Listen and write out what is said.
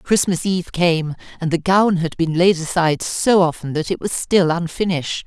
Christmas Eve came, and the gown had been laid aside so often that it was still unfinished.